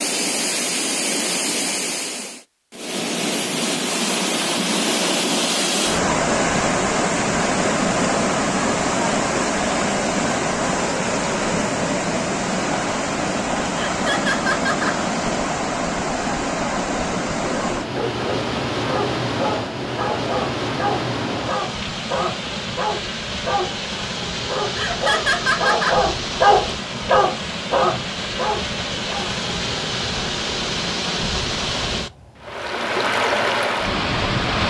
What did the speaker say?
(no speech)